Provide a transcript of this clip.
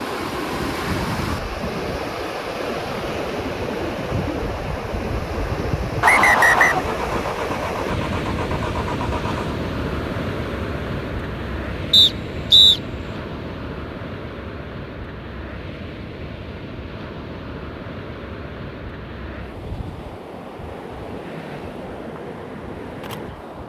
(no speech)